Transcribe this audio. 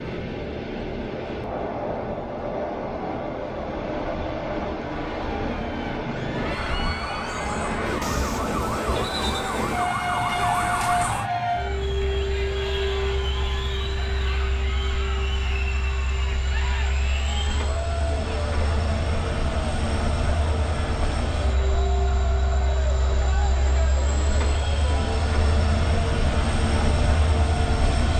(no speech)